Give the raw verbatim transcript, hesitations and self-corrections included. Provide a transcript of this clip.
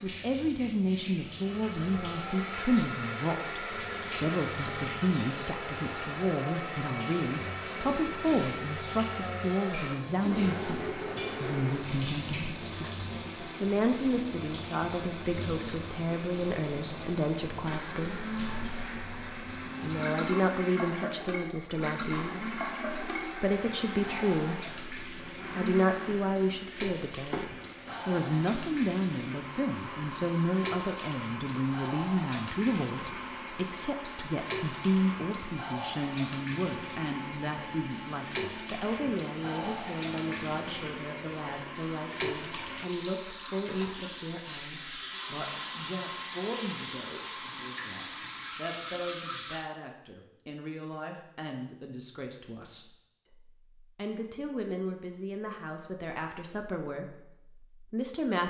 With every detonation, the floor of the nearby fleet trembled and rocked. Several flats of cement stacked against the wall and our rear toppled forward and struck the floor with a resounding thud, leaving some gigantic slapstick. The man from the city saw that his big host was terribly in earnest and answered quietly, "No, I do not believe in such things, Mister Matthews. But if it should be true, I do not see why we should fear the dead. There is nothing down there but film, and so no other aim to bring the leading man to the vault, except to get some scene or pieces showing his own work, and that isn't likely." The elder man laid his hand on the broad shoulder of the lad so lightly, and looked full into the clear eyes. "But Jack Gordon ago was that. That fellow's a bad actor, in real life, and a disgrace to us." And the two women were busy in the house with their after-supper work. Mister Matthews